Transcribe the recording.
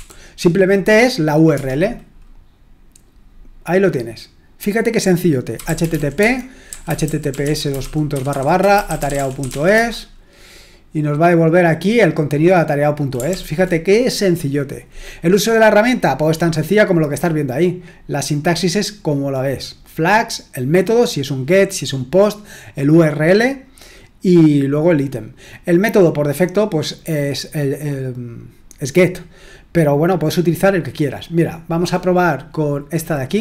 Simplemente es la URL. Ahí lo tienes. Fíjate qué sencillote. https://atareado.es y nos va a devolver aquí el contenido de atareado.es. Fíjate qué sencillote. El uso de la herramienta, pues es tan sencilla como lo que estás viendo ahí. La sintaxis es como la ves. Flags, el método, si es un get, si es un post, el URL y luego el ítem. El método por defecto pues es get, pero bueno, puedes utilizar el que quieras. Mira, vamos a probar con esta de aquí.